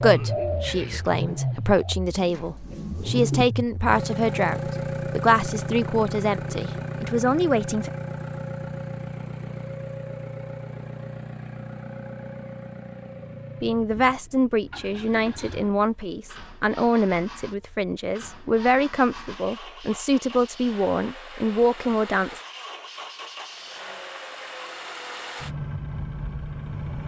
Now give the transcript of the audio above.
"Good," she exclaimed, approaching the table. "She has taken part of her draught. The glass is 3/4 empty." It was only waiting for... Being the vest and breeches united in one piece, and ornamented with fringes, were very comfortable and suitable to be worn in walking or dancing.